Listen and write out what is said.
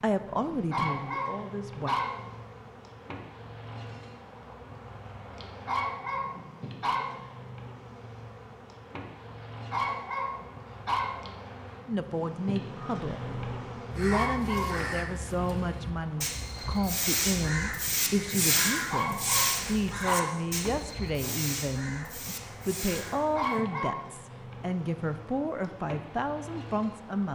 I have already told you all this while. The board made public. Let him be worth ever so much money. Can't be in if she refused him. He told me yesterday even. Would pay all her debts and give her 4,000 or 5,000 francs a month.